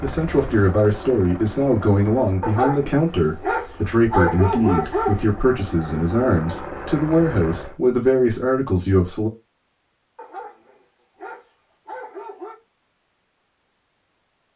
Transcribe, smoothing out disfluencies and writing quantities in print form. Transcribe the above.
The central figure of our story is now going along behind the counter, a draper indeed, with your purchases in his arms, to the warehouse where the various articles you have sold.